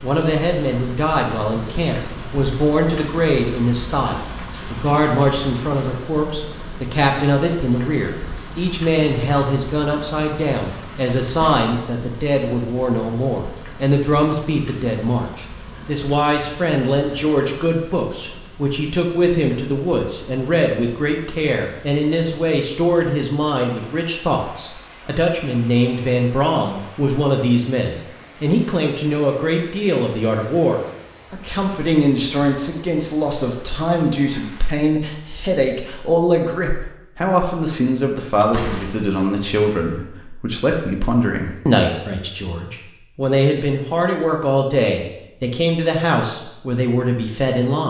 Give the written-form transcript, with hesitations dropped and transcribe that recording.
One of the headmen who died while in camp was borne to the grave in this style. The guard marched in front of the corpse, the captain of it in the rear. Each man held his gun upside down as a sign that the dead would war no more, and the drums beat the dead march. This wise friend lent George good books, which he took with him to the woods and read with great care, and in this way stored his mind with rich thoughts. A Dutchman named Van Brom was one of these men, and he claimed to know a great deal of the art of war. A comforting insurance against loss of time due to pain, headache, or la grippe. How often the sins of the fathers are visited on the children, which left me pondering. "Night," writes George, "when they had been hard at work all day, they came to the house where they were to be fed and lodged.